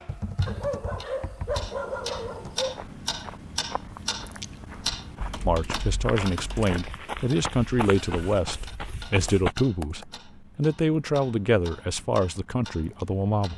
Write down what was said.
March, as Tarzan explained that his country lay to the west, as did Otobu's, and that they would travel together as far as the country of the Wamabo.